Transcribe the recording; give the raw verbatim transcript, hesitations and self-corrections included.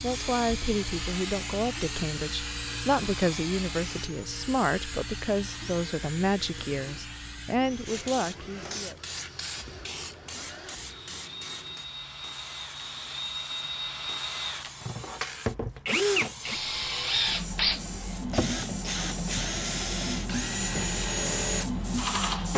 That's why I pity people who don't go up to Cambridge. Not because the university is smart, but because those are the magic years. And with luck, you see it.